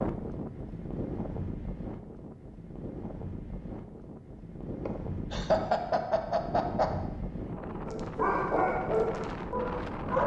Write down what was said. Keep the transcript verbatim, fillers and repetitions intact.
(no speech)